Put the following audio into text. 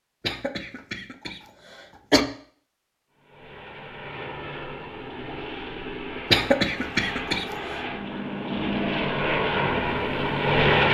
(no speech)